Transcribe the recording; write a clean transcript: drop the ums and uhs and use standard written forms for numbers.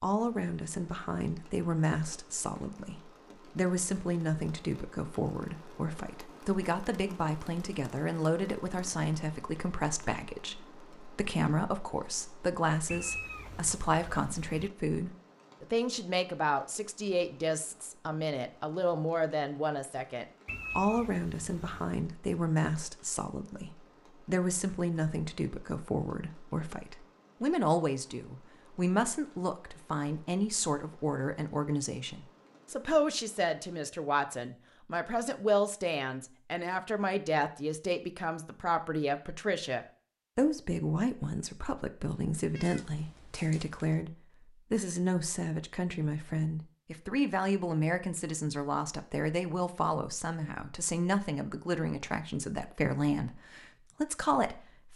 All around us and behind, they were massed solidly. There was simply nothing to do but go forward or fight. So we got the big biplane together and loaded it with our scientifically compressed baggage. The camera, of course, the glasses, a supply of concentrated food. The thing should make about 68 discs a minute, a little more than 1 a second. All around us and behind, they were massed solidly. There was simply nothing to do but go forward or fight. Women always do. We mustn't look to find any sort of order and organization. Suppose, she said to Mr. Watson, my present will stands, and after my death the estate becomes the property of Patricia. Those big white ones are public buildings, evidently, Terry declared. This is no savage country, my friend. If 3 valuable American citizens are lost up there, they will follow somehow, to say nothing of the glittering attractions of that fair land. Let's call it